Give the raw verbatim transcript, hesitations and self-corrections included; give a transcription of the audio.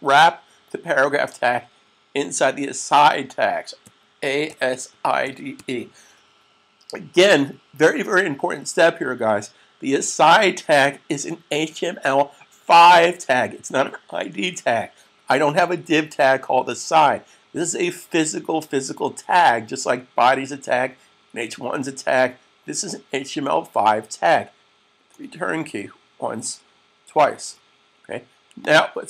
wrap the paragraph tag inside the aside tags, A S I D E. Again, very, very important step here, guys. The aside tag is an H T M L five tag. It's not an I D tag. I don't have a div tag called aside. This is a physical, physical tag, just like body's a tag and H one's a tag. This is an H T M L five tag. Return key once, twice. Okay. Now let's